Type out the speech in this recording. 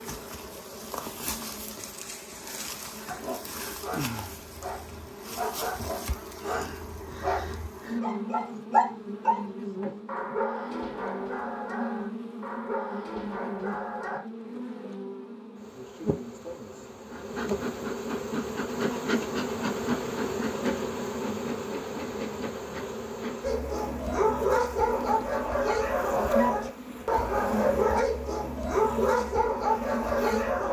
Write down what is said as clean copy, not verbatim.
(no speech)